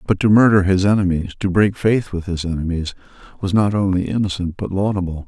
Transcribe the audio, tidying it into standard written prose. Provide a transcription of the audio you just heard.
But to murder his enemies, to break faith with his enemies, was not only innocent but laudable.